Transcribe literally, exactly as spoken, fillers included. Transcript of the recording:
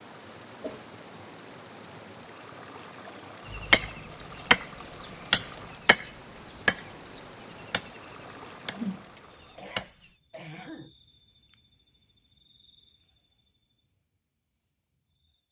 (no speech)